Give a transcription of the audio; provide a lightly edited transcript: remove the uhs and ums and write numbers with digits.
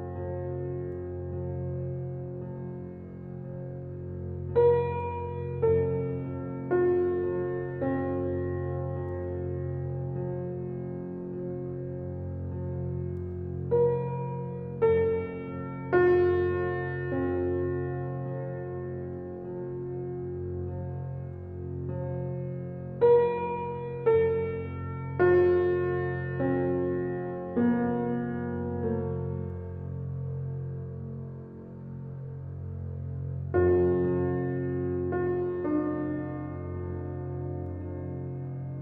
(no speech)